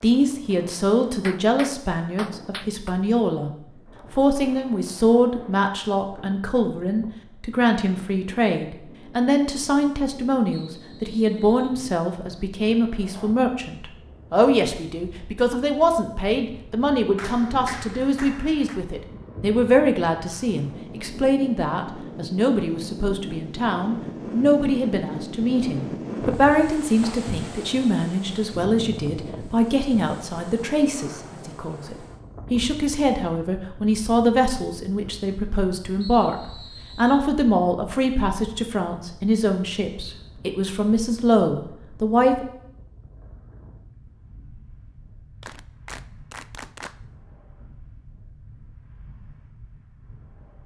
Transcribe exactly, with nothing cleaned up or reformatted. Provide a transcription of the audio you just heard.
These he had sold to the jealous Spaniards of Hispaniola, forcing them with sword, matchlock, and culverin to grant him free trade, and then to sign testimonials that he had borne himself as became a peaceful merchant. "Oh yes, we do, because if they wasn't paid, the money would come to us to do as we pleased with it." They were very glad to see him, explaining that, as nobody was supposed to be in town, nobody had been asked to meet him. "But Barrington seems to think that you managed as well as you did by getting outside the traces, as he calls it." He shook his head, however, when he saw the vessels in which they proposed to embark, and offered them all a free passage to France in his own ships. It was from Missus Lowe, the wife